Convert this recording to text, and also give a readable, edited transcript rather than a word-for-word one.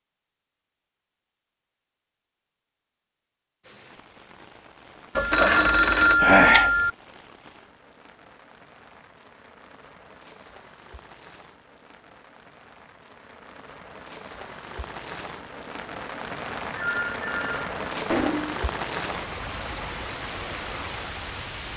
(no speech)